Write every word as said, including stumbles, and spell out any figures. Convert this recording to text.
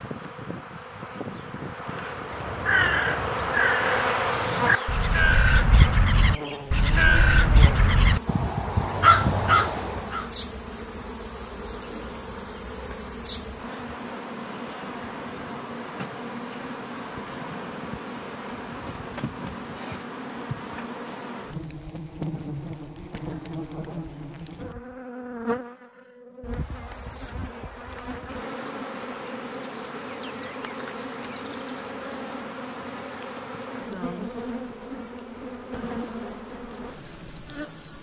(no speech)